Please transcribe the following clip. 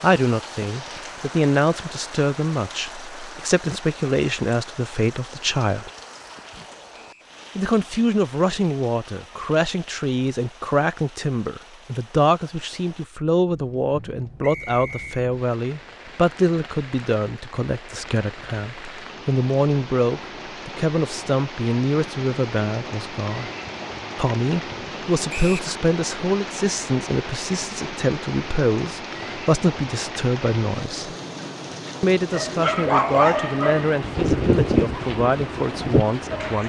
I do not think that the announcement disturbed them much, except in speculation as to the fate of the child. In the confusion of rushing water, crashing trees and crackling timber, in the darkness which seemed to flow with the water and blot out the fair valley, but little could be done to collect the scattered camp. When the morning broke, the cabin of Stumpy nearest the river bank was gone. Tommy, who was supposed to spend his whole existence in a persistent attempt to repose, must not be disturbed by noise. He made a discussion in regard to the manner and feasibility of providing for its wants at one